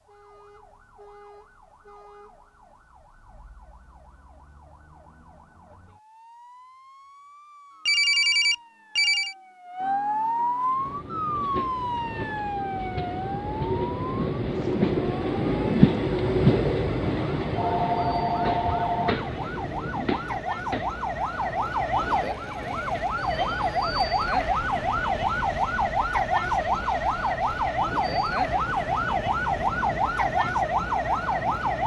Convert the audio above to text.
(no speech)